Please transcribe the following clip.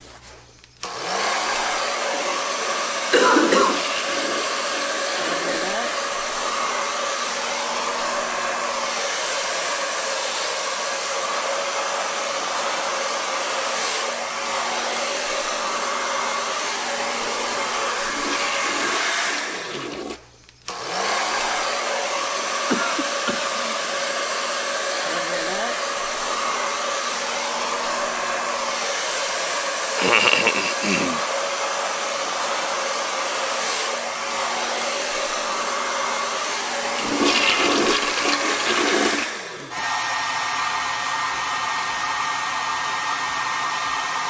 (no speech)